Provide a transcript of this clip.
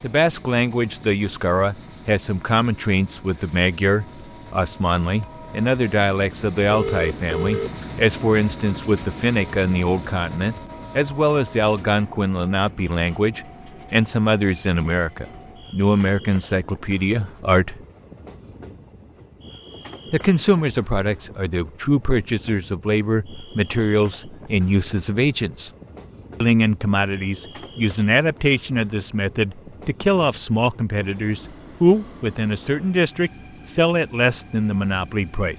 The Basque language, the Euskara, has some common traits with the Magyar, Osmanli, and other dialects of the Altai family, as for instance with the Finnic on the Old Continent, as well as the Algonquin Lenape language, and some others in America. New American Encyclopedia, Art. The consumers of products are the true purchasers of labor, materials, and uses of agents. Dealing in commodities use an adaptation of this method to kill off small competitors who, within a certain district, sell at less than the monopoly price.